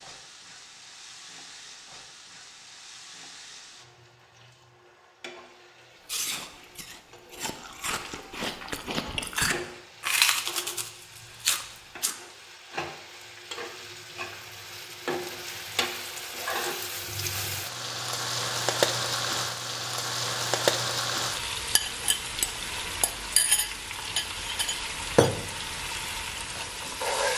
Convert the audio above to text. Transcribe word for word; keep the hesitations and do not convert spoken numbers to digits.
(no speech)